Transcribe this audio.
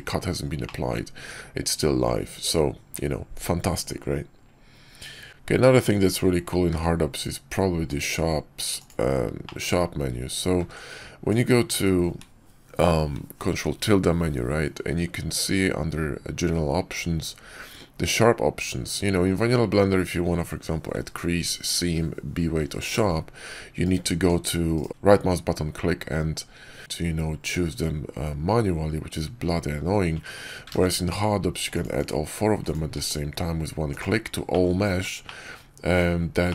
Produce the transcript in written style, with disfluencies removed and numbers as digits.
cut hasn't been applied. It's still live. So, you know, fantastic, right? Okay, another thing that's really cool in Hardups is probably the sharp menu. So when you go to Control- menu, right, and you can see under general options, the sharp options. You know, in vanilla Blender, if you want to, for example, add crease, seam, B-weight, or sharp, you need to go to right mouse button click and to, you know, choose them manually, which is bloody annoying. Whereas in Hardups, you can add all 4 of them at the same time with one click to all mesh, and that